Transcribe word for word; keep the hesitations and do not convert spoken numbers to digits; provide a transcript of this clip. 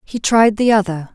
He tried the other.